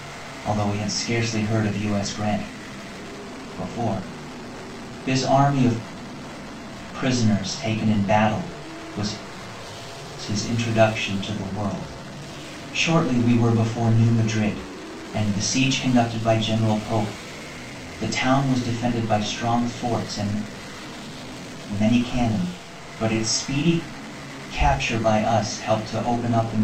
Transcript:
although he had scarcely heard of U.S. Grant before. His army of prisoners taken in battle was his introduction to the world. Shortly we were before New Madrid, and the siege conducted by General Pope. The town was defended by strong forts and many cannon, but its speedy capture by us helped to open up the